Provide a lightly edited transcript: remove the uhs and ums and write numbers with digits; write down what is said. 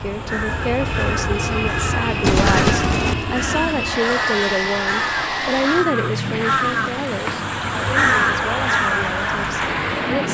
figure to prepare for some somewhat sad blue eyes. I saw that she looked a little worn, but I knew that it was from fresh flowers, for Amy as well as her relatives, and it